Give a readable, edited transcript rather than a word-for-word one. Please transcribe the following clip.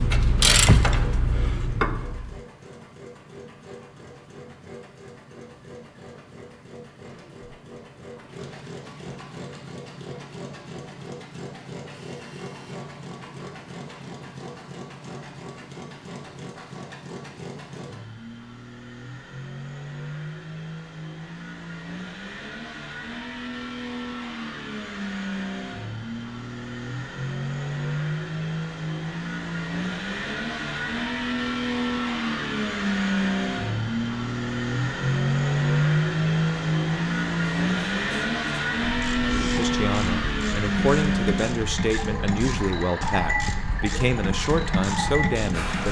And according to the vendor's statement unusually well packed, became in a short time so damaged that